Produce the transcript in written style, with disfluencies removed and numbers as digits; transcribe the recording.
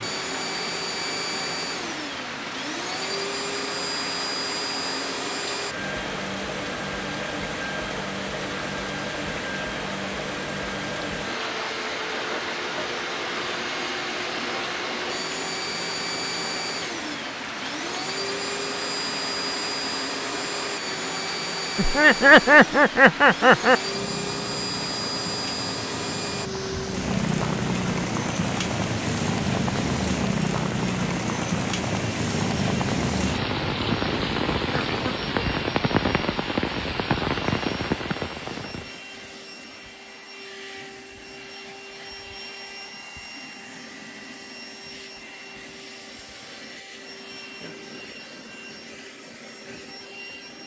(no speech)